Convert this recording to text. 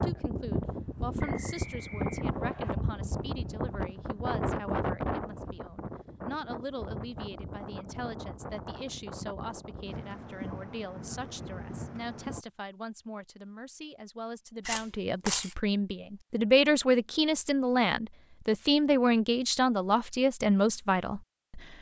To conclude, while from the sister's words he had reckoned upon a speedy delivery, he was, however, it must be owned, not a little alleviated by the intelligence that the issue so auspicated after an ordeal of such duress now testified once more to the mercy as well as to the bounty of the Supreme Being. The debaters were the keenest in the land, the theme they were engaged on the loftiest and most vital.